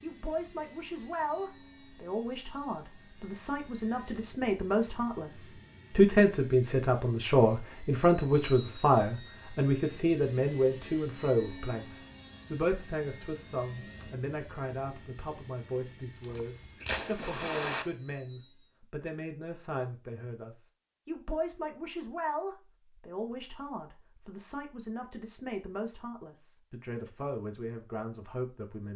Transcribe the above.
You boys might wish as well." They all wished hard, but the sight was enough to dismay the most heartless. 2 tents had been set up on the shore, in front of which was a fire, and we could see that men went to and fro with planks. We both sang a Swiss song, and then I cried out at the top of my voice these words: "Ship ahoy, good men!" But they made no sign that they heard us. "You boys might wish as well." They all wished hard, for the sight was enough to dismay the most heartless. To dread a foe as we have grounds of hope that we may